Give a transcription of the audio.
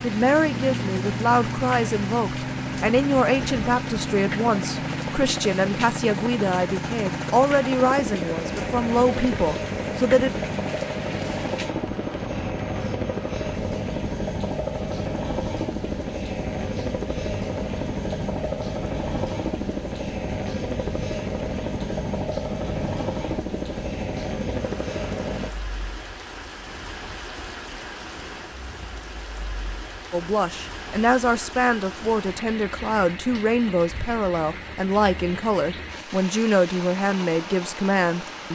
Did Mary give me, with loud cries invoked, and in your ancient baptistry at once Christian and Cassia Guida I became. Already rising was, but from low people, so that it blush, and as our span dothwart a tender cloud 2 rainbows parallel and like in colour, when Juno to her handmaid gives command,